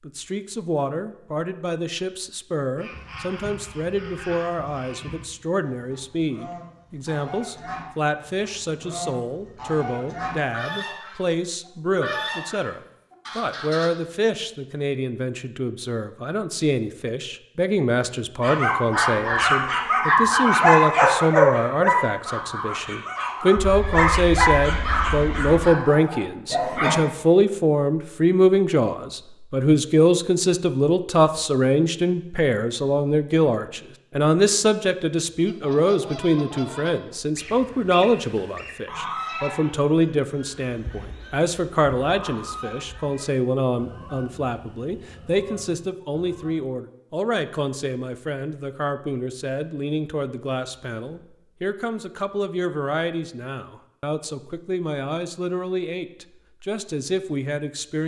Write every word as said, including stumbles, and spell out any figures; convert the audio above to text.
But streaks of water, parted by the ship's spur, sometimes threaded before our eyes with extraordinary speed. Examples: flat fish such as sole, turbo, dab, plaice, brill, et cetera. But where are the fish? The Canadian ventured to observe. I don't see any fish. Begging master's pardon, Conseil answered, but this seems more like the Sommerard Artifacts exhibition. Quinto, Conseil said, quote, Lophobranchians, which have fully formed, free-moving jaws, but whose gills consist of little tufts arranged in pairs along their gill arches. And on this subject a dispute arose between the two friends, since both were knowledgeable about fish, but from totally different standpoints. As for cartilaginous fish, Conseil went on unflappably, they consist of only three orders. All right, Conseil, my friend, the harpooner said, leaning toward the glass panel. Here comes a couple of your varieties now. Out so quickly my eyes literally ached, just as if we had experienced